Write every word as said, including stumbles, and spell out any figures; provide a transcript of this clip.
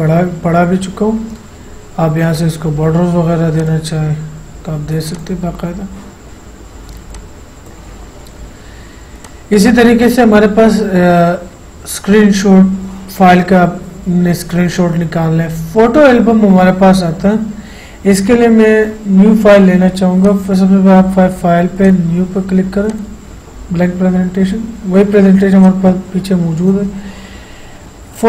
पढ़ा पढ़ा भी चुका हूँ। आप यहाँ से इसको बॉर्डर्स वगैरह देना चाहें तो आप दे सकते हैं बाकायदा। इसी तरीके से हमारे पास स्क्रीनशॉट फाइल का हमने स्क्रीनशॉट निकालना है। फ़ोटो एल्बम हमारे पास आता है। इसके लिए मैं न्यू फाइल लेना चाहूँगा। सबसे पहले आप फाइल पे न्यू पर क्लिक करें, ब्लैंक प्रेजेंटेशन, वही प्रेजेंटेशन हमारे पास पीछे मौजूद है।